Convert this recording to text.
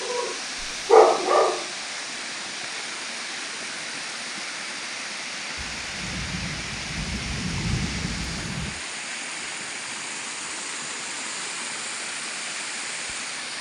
(no speech)